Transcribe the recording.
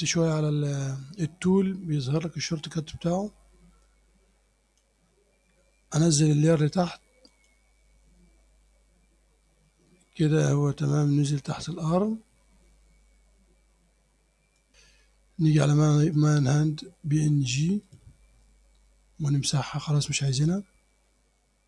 شوية على التول بيظهر لك الشورت كات بتاعه. انزل اللير لتحت كده، هو تمام نزل تحت الارم. نيجي على مان هاند بي ان جي ونمسحها، خلاص مش عايزينها.